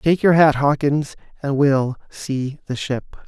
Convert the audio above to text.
Take your hat, Hawkins, and we'll see the ship.